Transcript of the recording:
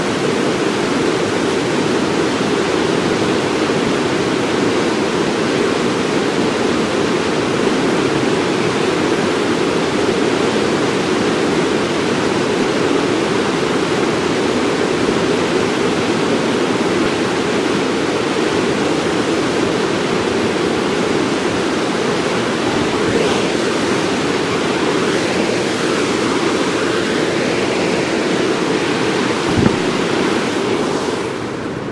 (no speech)